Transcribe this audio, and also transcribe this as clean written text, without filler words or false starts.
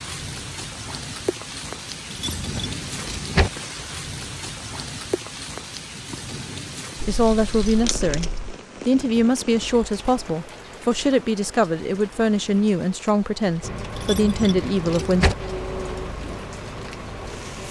Is all that will be necessary. The interview must be as short as possible, for should it be discovered, it would furnish a new and strong pretense for the intended evil of Winston.